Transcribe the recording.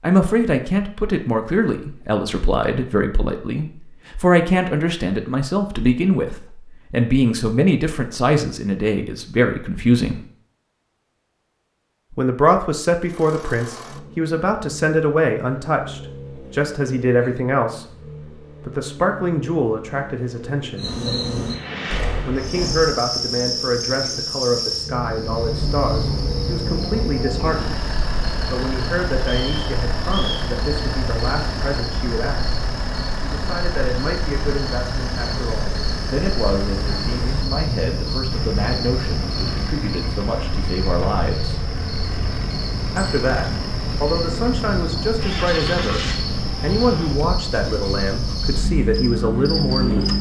"I'm afraid I can't put it more clearly," Alice replied, very politely, "for I can't understand it myself to begin with, and being so many different sizes in a day is very confusing." When the broth was set before the prince, he was about to send it away untouched, just as he did everything else. But the sparkling jewel attracted his attention. When the king heard about the demand for a dress the color of the sky and all its stars, he was completely disheartened. But when he heard that Dionysia had promised that this would be the last present she would ask, he decided that it might be a good investment after all. Then it was that there came into my head the first of the mad notions which contributed so much to save our lives. After that, although the sunshine was just as bright as ever, anyone who watched that little lamb could see that he was a little more moved.